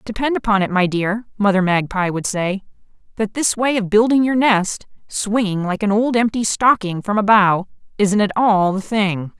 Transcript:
Depend upon it, my dear, Mother Magpie would say, that this way of building your nest, swinging like an old empty stocking from a bough, isn't at all the thing.